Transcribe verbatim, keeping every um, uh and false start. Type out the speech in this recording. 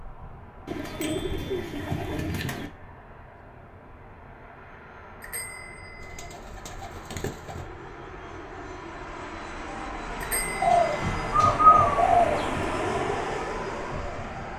(no speech)